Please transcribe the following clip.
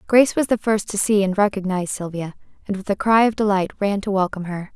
Grace was the first to see and recognize Sylvia, and with a cry of delight ran to welcome her.